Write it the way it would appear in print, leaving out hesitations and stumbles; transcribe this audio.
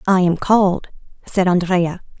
"I am called," said Andrea,